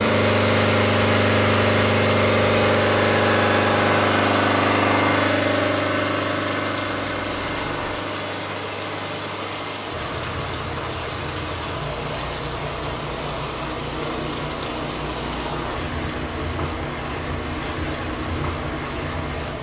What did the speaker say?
(no speech)